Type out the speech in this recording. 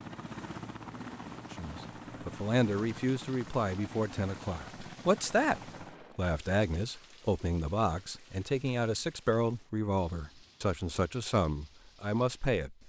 But Philander refused to reply before 10 o'clock. "What's that?" laughed Agnes, opening the box, and taking out a 6-barrelled revolver. "Such and such a sum. I must pay it."